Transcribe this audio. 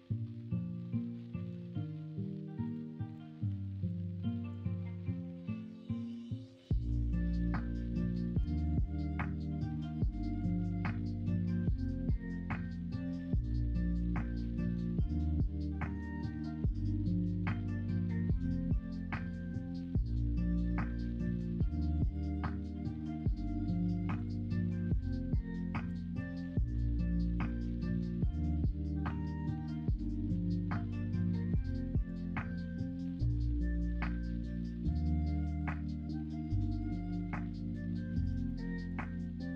(no speech)